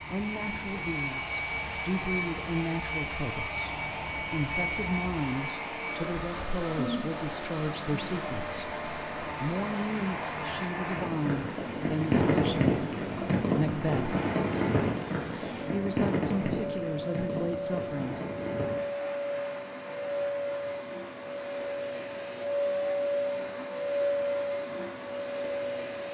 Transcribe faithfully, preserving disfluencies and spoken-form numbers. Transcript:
Unnatural deeds do breed unnatural troubles. Infected minds to their death pillows will discharge their secrets. More needs she the divine than the physician. Macbeth. He recited some particulars of his late sufferings.